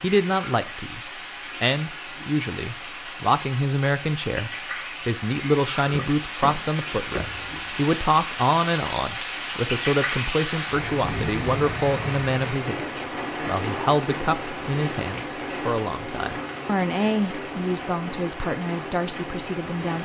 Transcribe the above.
He did not like tea, and, usually, rocking his American chair, his neat little shiny boots crossed on the footrest, he would talk on and on, with a sort of complacent virtuosity wonderful in a man of his age, while he held the cup in his hands for a long time. R&A, mused Long to his partner as Darcy preceded them downstairs.